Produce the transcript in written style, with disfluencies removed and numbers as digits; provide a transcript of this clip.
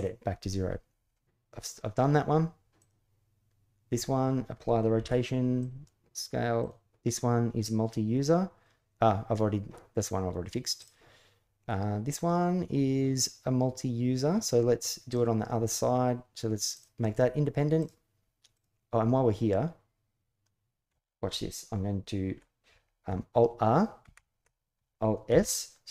it back to 0. I've done that one. This one, apply the rotation scale. This one is multi-user. This one I've already fixed. This one is a multi-user, so let's do it on the other side. So let's make that independent. Oh, and while we're here, watch this. I'm going to Alt-R, Alt-S.